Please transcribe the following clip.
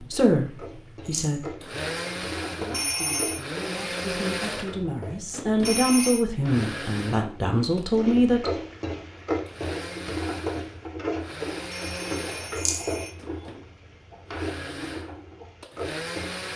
Sir, he said, to Damaris, and a damsel with him, and that damsel told me that...